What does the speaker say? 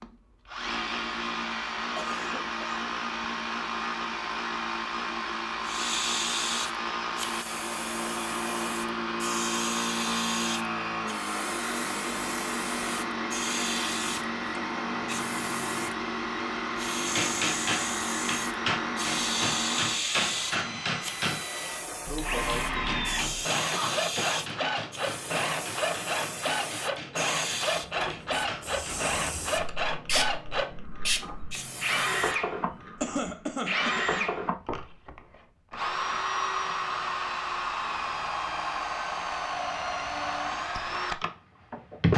(no speech)